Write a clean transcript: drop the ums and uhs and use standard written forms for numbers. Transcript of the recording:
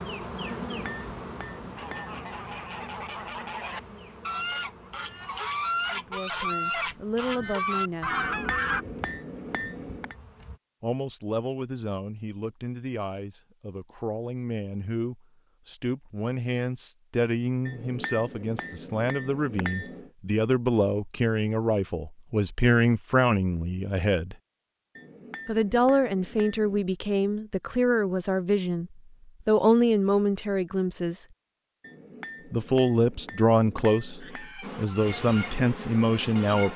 Dwarf home, a little above my nest. Almost level with his own, he looked into the eyes of a crawling man who, stooped, one hand steadying himself against the slant of the ravine, the other below, carrying a rifle, was peering frowningly ahead. For the duller and fainter we became, the clearer was our vision, though only in momentary glimpses. The full lips drawn close, as though some tense emotion now